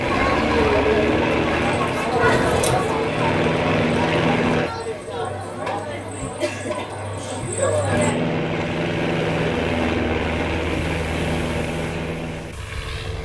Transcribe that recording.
(no speech)